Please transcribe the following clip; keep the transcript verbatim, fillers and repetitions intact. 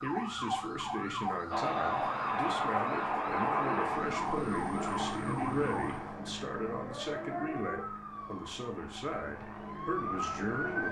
He reached his first station on time, dismounted, and ordered a fresh pony which was standing ready, and started on the second relay. On the southern side, Bert was journeying